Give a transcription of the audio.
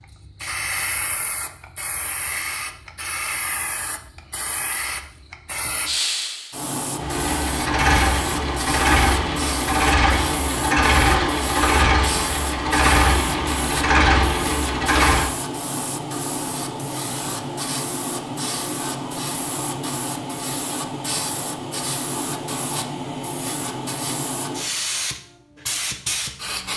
(no speech)